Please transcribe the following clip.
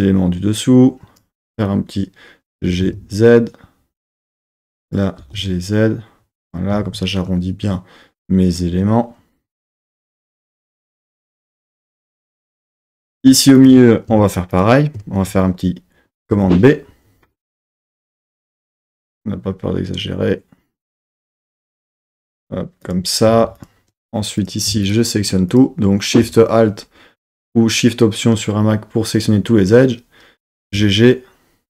éléments du dessous, faire un petit GZ, là GZ, voilà, comme ça j'arrondis bien mes éléments. Ici au milieu, on va faire pareil, on va faire un petit commande B. On n'a pas peur d'exagérer. Comme ça. Ensuite ici, je sélectionne tout, donc Shift Alt ou Shift Option sur un Mac pour sélectionner tous les edges. GG.